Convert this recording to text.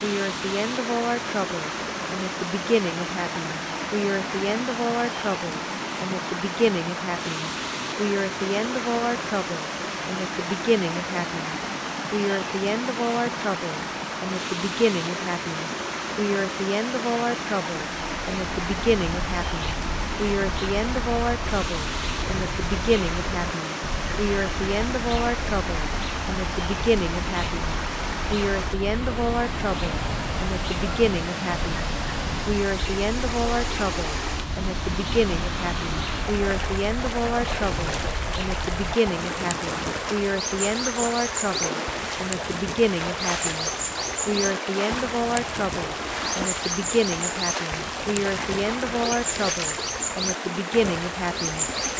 We are at the end of all our troubles, and at the beginning of happiness. We are at the end of all our troubles, and at the beginning of happiness. We are at the end of all our troubles, and at the beginning of happiness. We are at the end of all our troubles, and at the beginning of happiness. We are at the end of all our troubles, and at the beginning of happiness. We are at the end of all our troubles, and at the beginning of happiness. We are at the end of all our troubles, and at the beginning of happiness. We are at the end of all our troubles, and at the beginning of happiness. We are at the end of all our troubles, and at the beginning of happiness. We are at the end of all our troubles, and at the beginning of happiness. We are at the end of all our troubles, and at the beginning of happiness. We are at the end of all our troubles, and at the beginning of happiness. We are at the end of all our troubles, and at the beginning of happiness.